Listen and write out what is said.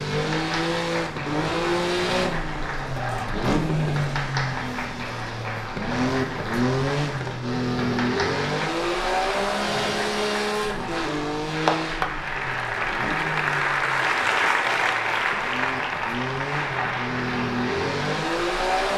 (no speech)